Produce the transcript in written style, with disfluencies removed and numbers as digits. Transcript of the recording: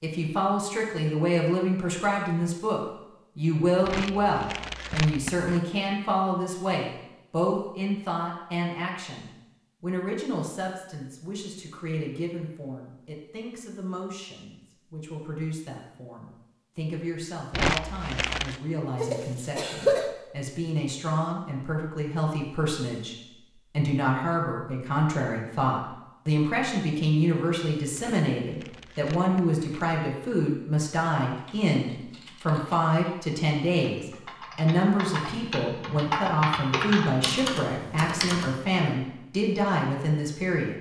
If you follow strictly the way of living prescribed in this book, you will be well, and you certainly can follow this way, both in thought and action. When original substance wishes to create a given form, it thinks of the motions which will produce that form. Think of yourself at all times as realizing conception, as being a strong and perfectly healthy personage, and do not harbor a contrary thought. The impression became universally disseminated that one who was deprived of food must die in from 5 to 10 days, and numbers of people, when cut off from food by shipwreck, accident, or famine, did die within this period.